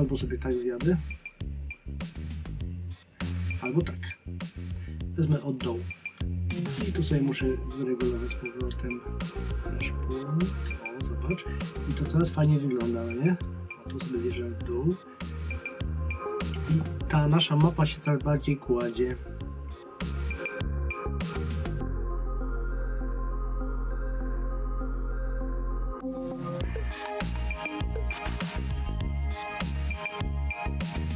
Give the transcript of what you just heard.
Albo sobie tak zjadę, albo tak. Wezmę od dołu. I tu sobie muszę wyregulować z powrotem nasz punkt. O, zobacz. I to coraz fajnie wygląda, no nie? O, tu sobie zjeżdżam w dół. I ta nasza mapa się coraz bardziej kładzie.